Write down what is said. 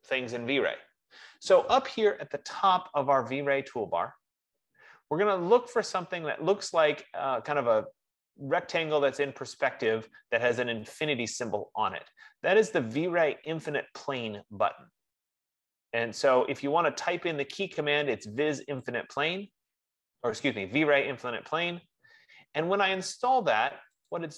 things in V-Ray. So up here at the top of our V-Ray toolbar, we're going to look for something that looks like kind of a rectangle that's in perspective that has an infinity symbol on it. That is the V-Ray Infinite Plane button. And so if you want to type in the key command, it's V-Ray Infinite Plane. And when I install that, what it's